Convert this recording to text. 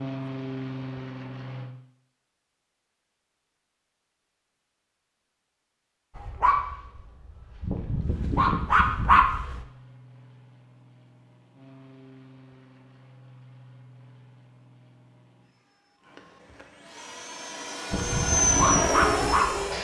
(no speech)